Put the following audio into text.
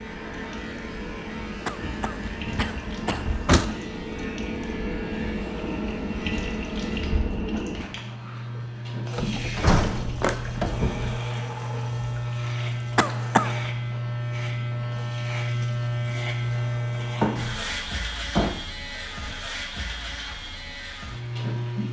(no speech)